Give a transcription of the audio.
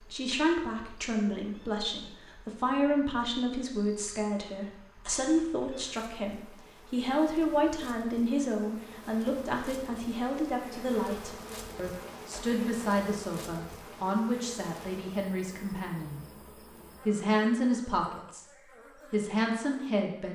She shrank back, trembling, blushing. The fire and passion of his words scared her. A sudden thought struck him. He held her white hand in his own and looked at it as he held it up to the light. Stood beside the sofa, on which sat Lady Henry's companion, his hands in his pockets, his handsome head bent